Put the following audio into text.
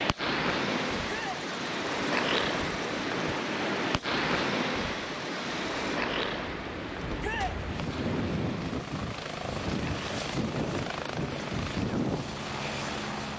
(no speech)